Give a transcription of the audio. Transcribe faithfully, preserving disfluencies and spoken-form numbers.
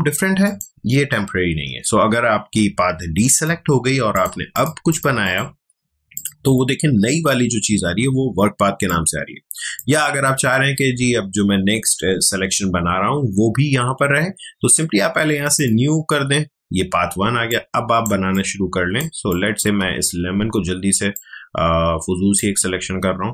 Different है, ये temporary नहीं है। सो so, अगर आपकी पाथ डीसेलेक्ट हो गई और आपने अब कुछ बनाया तो वो देखें नई वाली जो चीज आ रही है वो वर्क पाथ के नाम से आ रही है। या अगर आप चाह रहे हैं कि जी अब जो मैं नेक्स्ट सिलेक्शन बना रहा हूं वो भी यहां पर रहे तो सिंपली आप पहले यहां से न्यू कर दें, ये पाथ वन आ गया, अब आप बनाना शुरू कर लें। सो लेट्स से मैं इस लेमन को जल्दी से फजूल सी एक सिलेक्शन कर रहा हूं,